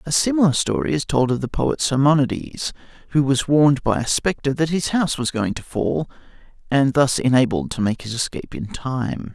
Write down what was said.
A similar story is told of the poet Simonides, who was warned by a spectre that his house was going to fall, and thus enabled to make his escape in time.